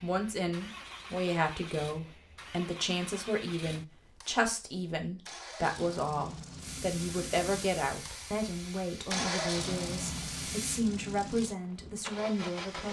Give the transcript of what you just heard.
Once in, we had to go, and the chances were even, just even, that was all, that he would ever get out. Letting wait on everyday days, it seemed to represent the surrender of a